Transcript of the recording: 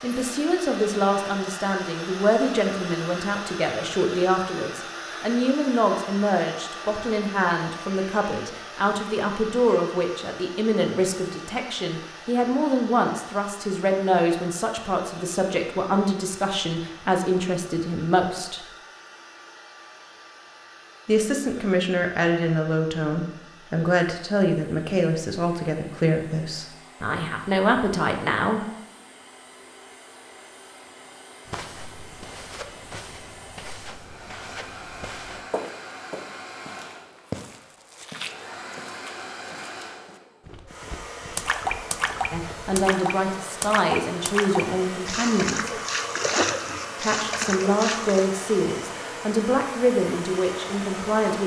In pursuance of this last understanding, the worthy gentlemen went out together shortly afterwards, and Newman Noggs emerged, bottle in hand, from the cupboard, out of the upper door of which, at the imminent risk of detection, he had more than once thrust his red nose when such parts of the subject were under discussion as interested him most. The Assistant Commissioner added in a low tone, "I'm glad to tell you that Michaelis is altogether clear of this." "I have no appetite now." And under brighter skies, and chose your own companions. Catched some large gold seals, and a black ribbon into which, in compliance with